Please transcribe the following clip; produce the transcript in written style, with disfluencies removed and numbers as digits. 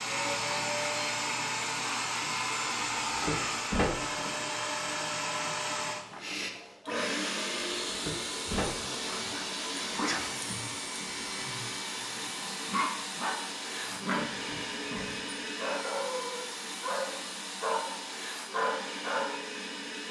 (no speech)